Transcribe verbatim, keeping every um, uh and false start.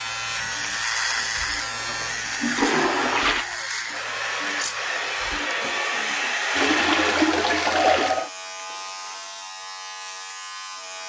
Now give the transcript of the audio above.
(no speech)